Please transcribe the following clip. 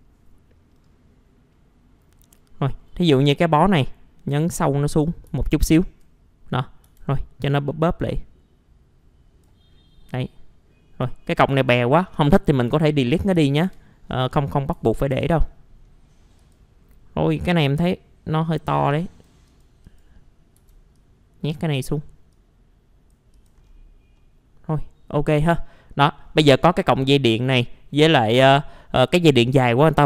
Rồi, thí dụ như cái bó này nhấn sâu nó xuống một chút xíu. Đó, rồi cho nó bóp lại. Đấy. Rồi, cái cọc này bè quá, không thích thì mình có thể delete nó đi nhé. Không bắt buộc phải để đâu. Rồi, cái này em thấy nó hơi to đấy. Nhét cái này xuống. Thôi, ok ha. Đó, bây giờ có cái cọng dây điện này với lại cái dây điện dài quá, người ta